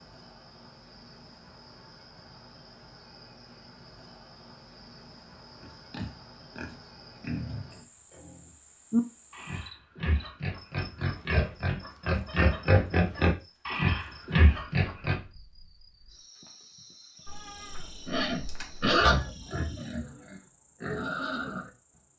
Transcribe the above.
(no speech)